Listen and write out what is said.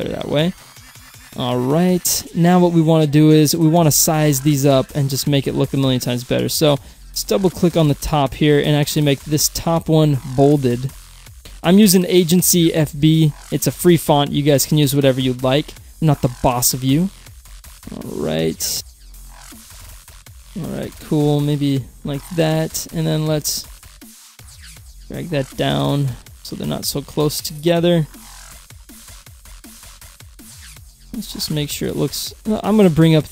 Put it that way. Alright, now what we want to do is we want to size these up and just make it look a million times better. So let's double click on the top here and actually make this top one bolded. I'm using Agency FB. It's a free font. You guys can use whatever you'd like. I'm not the boss of you. Alright. Alright, cool. Maybe like that. And then let's drag that down so they're not so close together. Let's just make sure it looks... I'm going to bring up